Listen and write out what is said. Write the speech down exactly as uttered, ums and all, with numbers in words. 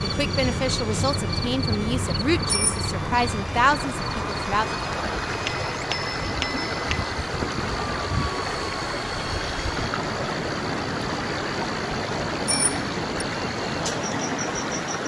The quick beneficial results obtained from the use of root juice is surprising thousands of people throughout the world.